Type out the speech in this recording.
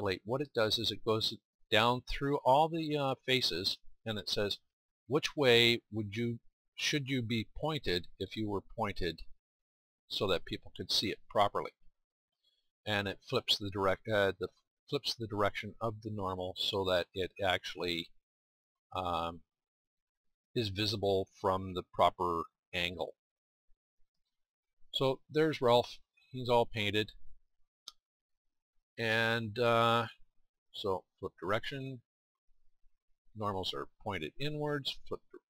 what it does is it goes down through all the faces, and it says which way should you be pointed if you were pointed, so that people could see it properly. And it flips the direction of the normal so that it actually is visible from the proper angle. So there's Ralph. He's all painted. And so flip direction. Normals are pointed inwards. Flip